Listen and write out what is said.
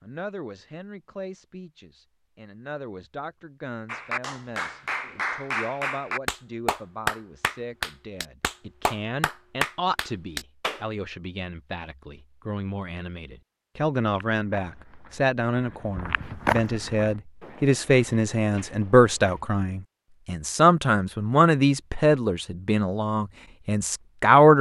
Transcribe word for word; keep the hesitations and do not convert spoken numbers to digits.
Another was Henry Clay speeches, and another was Doctor Gunn's family medicine. It told you all about what to do if a body was sick or dead. It can and ought to be, Alyosha began emphatically, growing more animated. Kelganov ran back, sat down in a corner, bent his head, hid his face in his hands, and burst out crying. And sometimes when one of these peddlers had been along and scoured